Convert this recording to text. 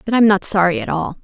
But I'm not sorry at all.